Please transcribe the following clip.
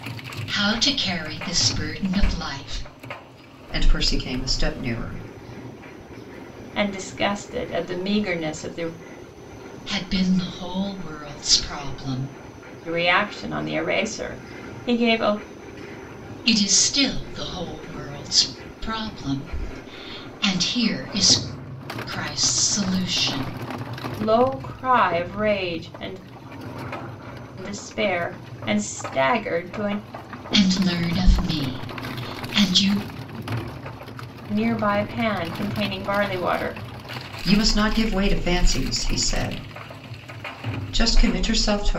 how to carry this burden of life. And Percy came a step nearer. And disgusted at the meagerness of the had been the whole world's problem. The reaction on the eraser. He gave a it is still the whole world's problem. And here is Christ's solution. Low cry of rage and despair, and staggered to an and learn of me, and you nearby pan containing barley water. You must not give way to fancies, he said. Just commit yourself to